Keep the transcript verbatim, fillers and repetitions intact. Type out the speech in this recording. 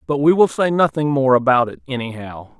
but we will say nothing more about it anyhow.